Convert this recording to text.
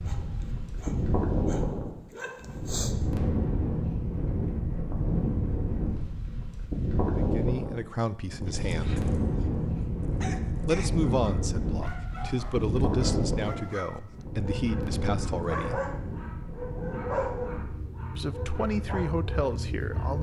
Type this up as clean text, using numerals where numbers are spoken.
A guinea and a crown piece in his hand. "Let us move on," said Block. "'Tis but a little distance now to go, and the heat is past already." There's 23 hotels here. I'll